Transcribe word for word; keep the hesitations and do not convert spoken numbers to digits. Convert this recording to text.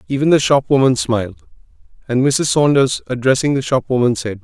Even the shopwoman smiled. And Missus Saunders, addressing the shopwoman, said,